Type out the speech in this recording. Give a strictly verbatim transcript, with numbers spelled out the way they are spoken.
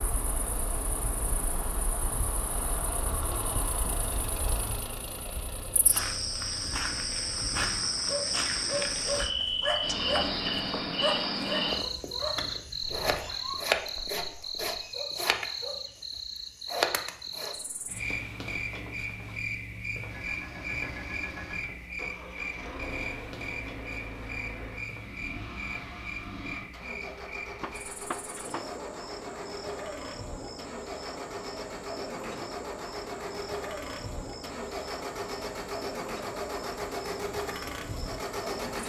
(no speech)